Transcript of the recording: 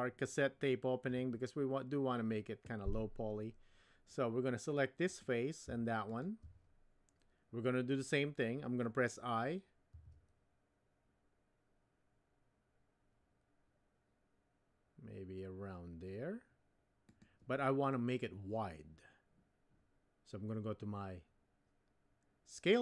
our cassette tape opening because we do want to make it kind of low poly. So we're going to select this face and that one. We're going to do the same thing. I'm going to press I. Maybe around there. But I want to make it wide. So I'm going to go to my scale